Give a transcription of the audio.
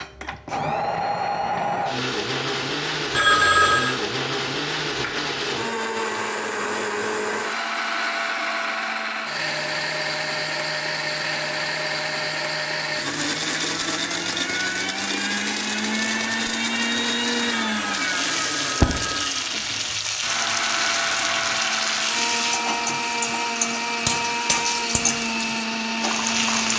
(no speech)